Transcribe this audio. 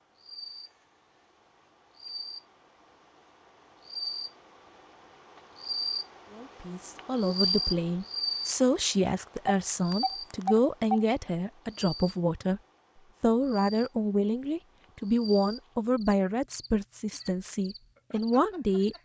Peace all over the plain. So she asked her son to go and get her a drop of water, though rather unwillingly, to be won over by Red's persistency. And one day